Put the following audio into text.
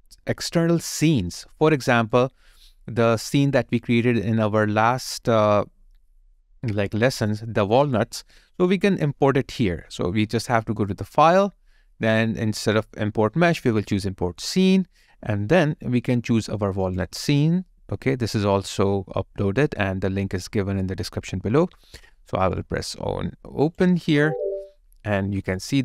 external scenes. For example, the scene that we created in our last lessons, the walnuts. So we can import it here. So we just have to go to the file. Then instead of import mesh, we will choose import scene. And then we can choose our walnut scene. Okay, this is also uploaded and the link is given in the description below. So I will press on open here and you can see